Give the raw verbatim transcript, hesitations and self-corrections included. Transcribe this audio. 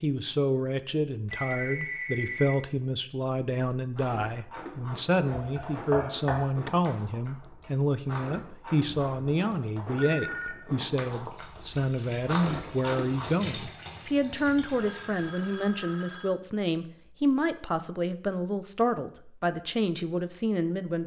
He was so wretched and tired that he felt he must lie down and die, when suddenly he heard someone calling him, and looking up, he saw Neani the ape, who said, "Son of Adam, where are you going?" If he had turned toward his friend when he mentioned Miss Gwilt's name, he might possibly have been a little startled by the change he would have seen in Midwinter